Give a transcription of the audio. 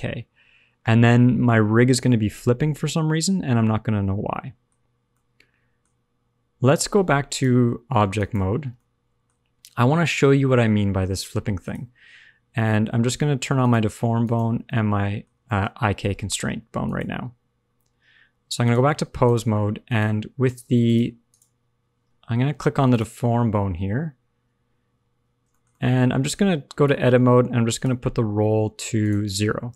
Okay. And then my rig is going to be flipping for some reason, and I'm not going to know why. Let's go back to object mode. I want to show you what I mean by this flipping thing. And I'm just going to turn on my deform bone and my IK constraint bone right now. So I'm going to go back to pose mode, and with the, I'm going to click on the deform bone here. And I'm just going to go to edit mode, and I'm just going to put the roll to 0.